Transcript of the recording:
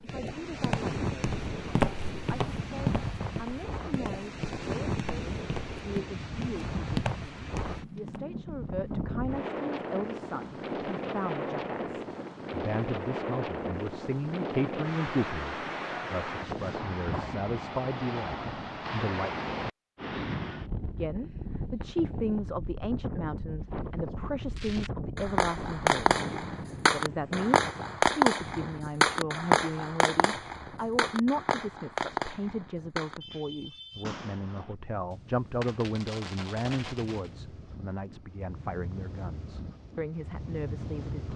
The estate shall revert to Kynaston's eldest son, who found the jackass. The band had dismounted and were singing, capering, and whooping, thus expressing their satisfied delight and delightful. Again, the chief things of the ancient mountains and the precious things of the everlasting hills. What does that mean? You will forgive me, I am sure, my dear young lady. I ought not to dismiss such tainted Jezebels before you. The workmen in the hotel jumped out of the windows and ran into the woods when the knights began firing their guns. Wearing his hat nervously with his